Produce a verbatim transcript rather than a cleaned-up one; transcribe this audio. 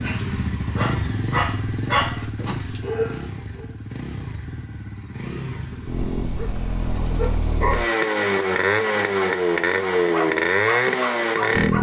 (no speech)